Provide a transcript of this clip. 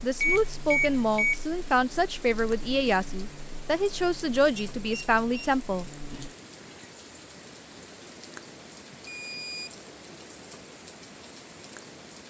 The smooth-spoken monk soon found such favor with Ieyasu that he chose Tsujoji to be his family temple.